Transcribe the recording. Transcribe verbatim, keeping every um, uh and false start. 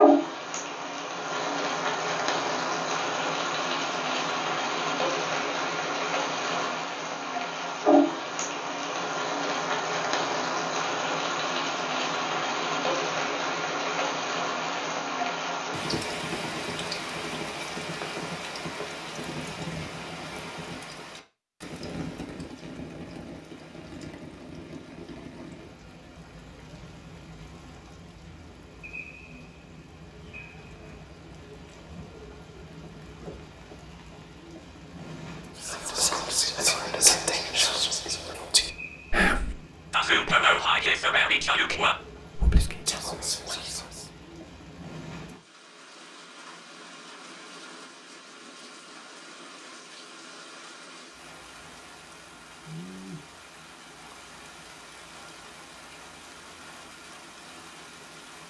(no speech)